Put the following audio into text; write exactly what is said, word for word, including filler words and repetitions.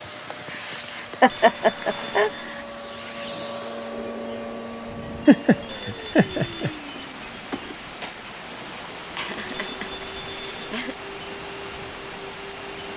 (no speech)